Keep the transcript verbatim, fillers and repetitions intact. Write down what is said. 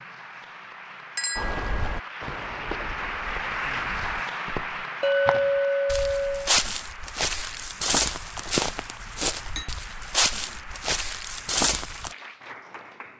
(no speech)